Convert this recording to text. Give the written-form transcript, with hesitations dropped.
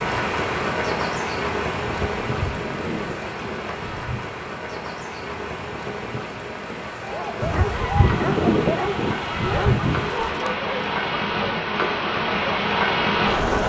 (no speech)